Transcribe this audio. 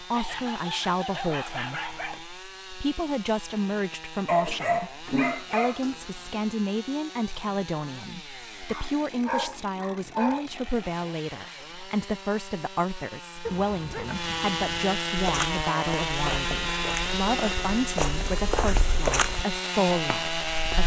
Oscar, I shall behold him. People had just emerged from Auchan. Elegance was Scandinavian and Caledonian. The pure English style was only to prevail later, and the first of the Arthurs, Wellington, had but just won the Battle of Waterloo. Love of Fantine was a first love, a sole love, a